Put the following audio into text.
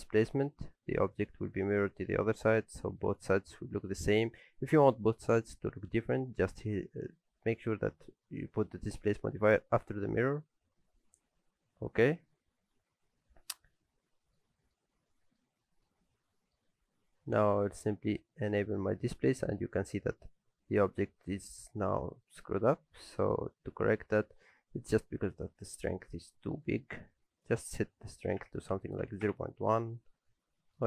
displacement, the object will be mirrored to the other side, so both sides will look the same. If you want both sides to look different, just make sure that you put the displace modifier after the mirror. Okay. Now I'll simply enable my displace, and you can see that the object is now screwed up. So to correct that, it's just because that the strength is too big. Just set the strength to something like 0.1